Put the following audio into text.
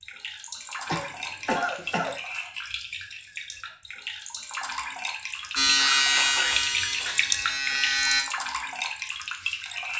(no speech)